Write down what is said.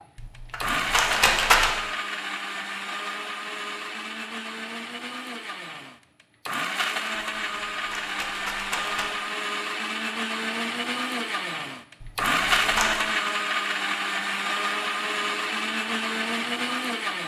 (no speech)